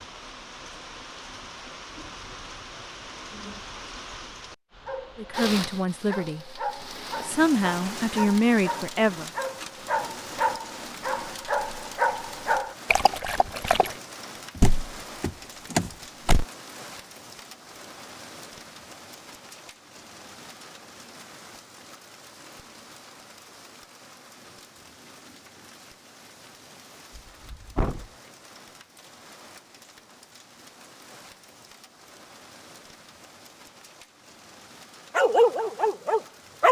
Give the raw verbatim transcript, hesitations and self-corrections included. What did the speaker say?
Curving to one's liberty. Somehow, after you're married forever.